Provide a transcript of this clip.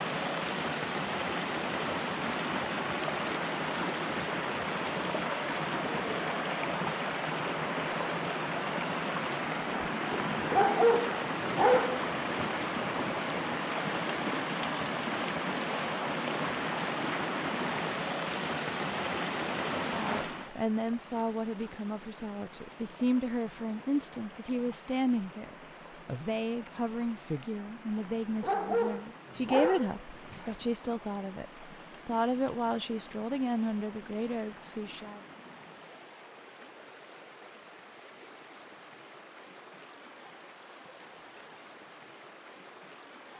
And then saw what had become of her solitude. It seemed to her for an instant that he was standing there, a vague, hovering figure in the vagueness of the blur. She gave it up, but she still thought of it while she strolled again under the great oaks whose shadow